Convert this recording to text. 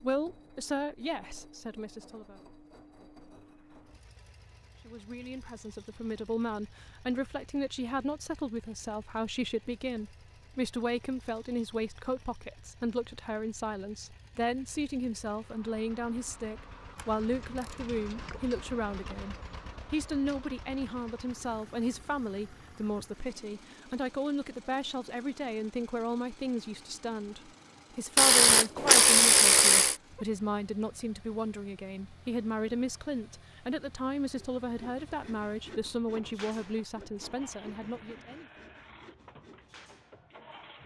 Well, sir, yes, said Mrs. Tulliver. She was really in presence of the formidable man, and reflecting that she had not settled with herself how she should begin. Mr. Wakem felt in his waistcoat pockets and looked at her in silence. Then, seating himself and laying down his stick, while Luke left the room, he looked around again. He's done nobody any harm but himself and his family, the more's the pity, and I go and look at the bare shelves every day and think where all my things used to stand. His father remained quite imitating, but his mind did not seem to be wandering again. He had married a Miss Clint, and at the time Mrs. Tulliver had heard of that marriage, the summer when she wore her blue satin spencer and had not yet anything.